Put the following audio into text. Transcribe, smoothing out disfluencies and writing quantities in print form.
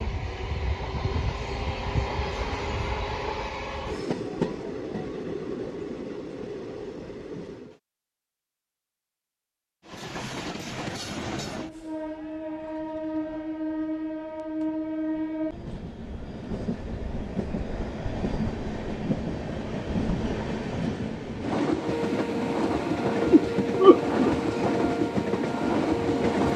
(no speech)